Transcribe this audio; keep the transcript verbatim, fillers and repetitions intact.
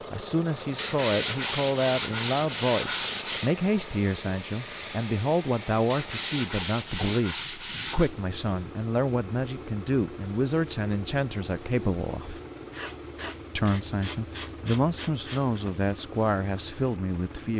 As soon as he saw it, he called out in loud voice, "Make haste here, Sancho, and behold what thou art to see but not to believe. Quick, my son, and learn what magic can do, and wizards and enchanters are capable of." Turned Sancho. "The monstrous nose of that squire has filled me with fear.